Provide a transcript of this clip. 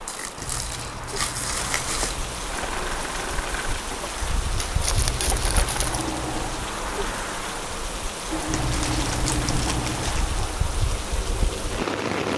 (no speech)